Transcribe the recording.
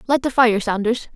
Light the fire, Saunders.